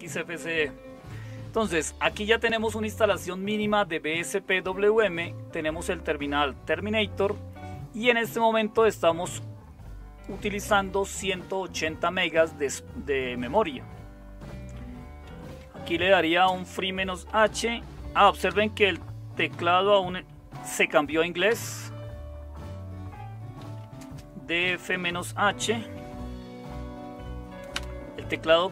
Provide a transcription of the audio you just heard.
XFCE. Entonces, aquí ya tenemos una instalación mínima de BSPWM, tenemos el terminal Terminator y en este momento estamos utilizando 180 megas de memoria. Aquí le daría un free -H. Observen que el teclado aún se cambió a inglés. DF-H. El teclado